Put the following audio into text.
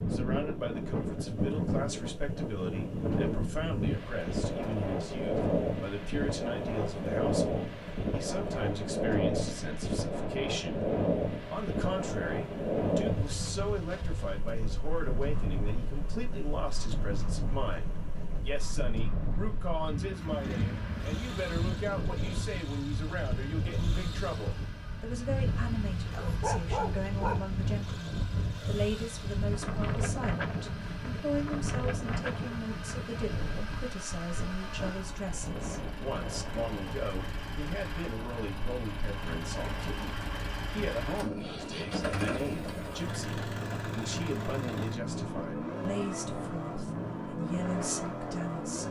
Surrounded by the comforts of middle-class respectability, and profoundly oppressed, even in his youth, by the Puritan ideals of the household, he sometimes experienced a sense of suffocation. On the contrary, the Duke was so electrified by his horrid awakening that he completely lost his presence of mind. Yes, Sonny, Root Collins is my name, and you better look out what you say when he's around, or you'll get in big trouble. There was a very animated conversation going on among the gentlemen. The ladies, for the most part, were silent, employing themselves in taking notes of the dinner and criticizing each other's dresses. Once, long ago, he had been a roly pepper and salt kitten. He had a home in those days, and a name, Gypsy, which he abundantly justified. Blazed forth in yellow silk damask.